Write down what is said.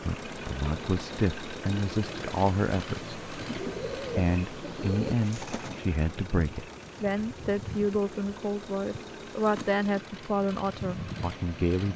but the rock was stiff and resisted all her efforts, and in the end she had to break it. "Then," said Theodulf in a cold voice, "what then has befallen Otto?" Walking gaily